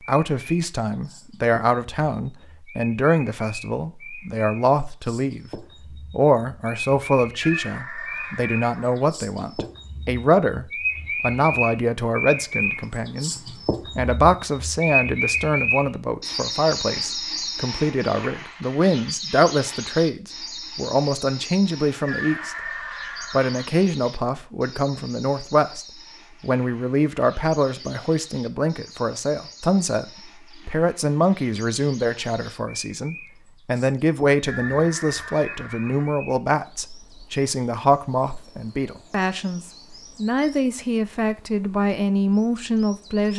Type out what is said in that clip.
Out of feast time, they are out of town, and during the festival, they are loth to leave, or are so full of chicha, they do not know what they want. A rudder, a novel idea to our red-skinned companions, and a box of sand in the stern of one of the boats for a fireplace completed our rig. The winds, doubtless the trades, were almost unchangeably from the east, but an occasional puff would come from the northwest, when we relieved our paddlers by hoisting a blanket for a sail. Sunset, parrots and monkeys resumed their chatter for a season, and then give way to the noiseless flight of innumerable bats, chasing the hawk moth and beetle. Passions. Neither is he affected by any emotion of pleasure